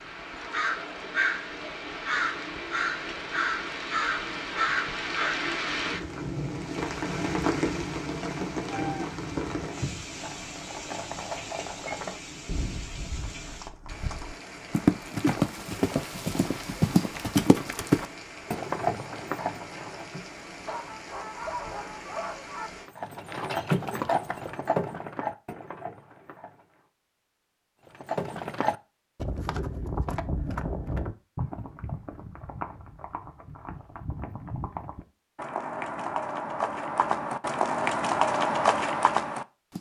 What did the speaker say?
(no speech)